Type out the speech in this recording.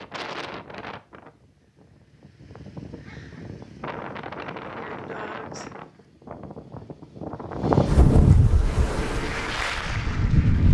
(no speech)